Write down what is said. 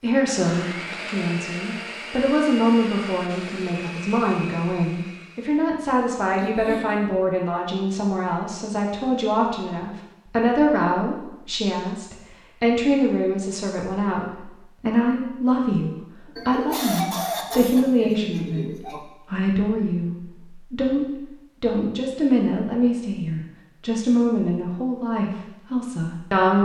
Harrison, he answered, but it was a moment before he could make up his mind to go in. If you're not satisfied, you better find board and lodging somewhere else, as I've told you often enough. Another row? She asked, entering the room as the servant went out. And I love you. I love you. The humiliation of it. I adore you. Don't, just a minute, let me stay here. Just a moment in a whole life, Elsa.